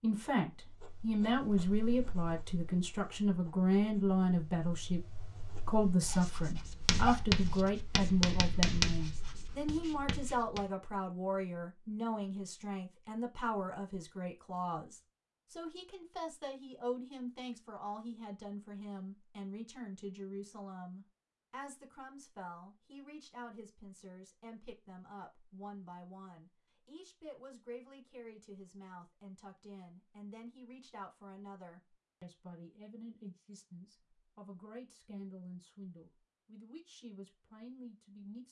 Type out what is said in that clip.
In fact, the amount was really applied to the construction of a grand line of battleship called the Suffren, after the great admiral of that name. Then he marches out like a proud warrior, knowing his strength and the power of his great claws. So he confessed that he owed him thanks for all he had done for him, and returned to Jerusalem. As the crumbs fell, he reached out his pincers and picked them up, one by one. Each bit was gravely carried to his mouth and tucked in, and then he reached out for another. By the evident existence of a great scandal and swindle, with which she was plainly to be mixed